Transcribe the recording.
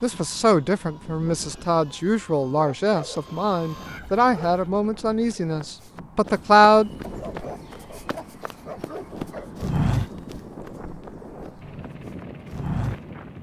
This was so different from Mrs. Todd's usual largesse of mind that I had a moment's uneasiness. But the cloud...